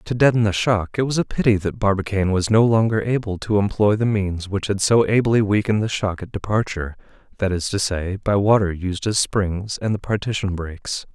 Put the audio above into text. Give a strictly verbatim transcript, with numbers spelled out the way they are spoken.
To deaden the shock, it was a pity that Barbicane was no longer able to employ the means which had so ably weakened the shock at departure, that is to say, by water used as springs and the partition breaks.